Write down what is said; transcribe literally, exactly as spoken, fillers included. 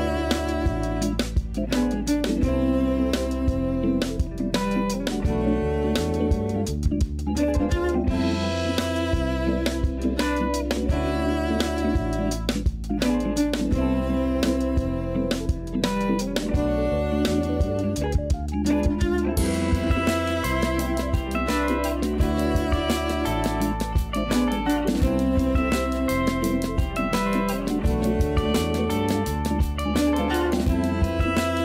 (no speech)